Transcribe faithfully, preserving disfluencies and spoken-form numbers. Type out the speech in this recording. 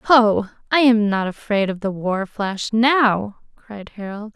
"Ho! I am not afraid of the war flash now," cried Harold.